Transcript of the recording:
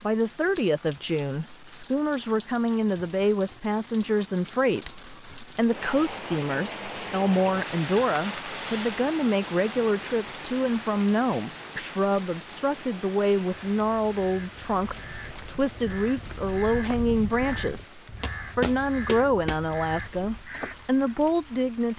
By the 30th of June, schooners were coming into the bay with passengers and freight, and the coast steamers, Elmore and Dora, had begun to make regular trips to and from Nome. Shrub obstructed the way with gnarled old trunks, twisted roots, or low-hanging branches, for none grow in Unalaska, and the bold dignity